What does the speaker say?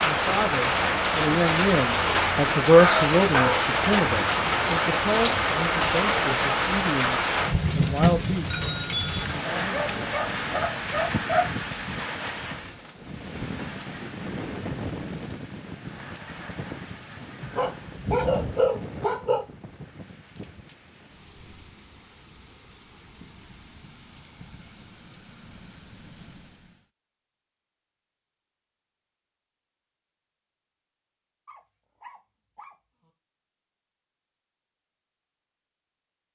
My father and a young man had traversed the wilderness to Canada with the past and adventures of Indians and wild beasts.